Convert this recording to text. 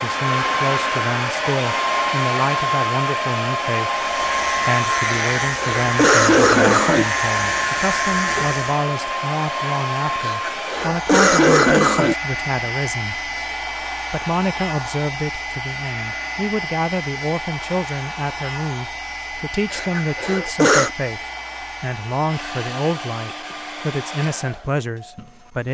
is near close to them still in the light of that wonderful new faith, and to be waiting for them in the everlasting home. The custom was abolished not long after, on account of the abuses which had arisen. But Monica observed it to the end. He would gather the orphan children at her knee to teach them the truths of their faith, and longed for the old life with its innocent pleasures,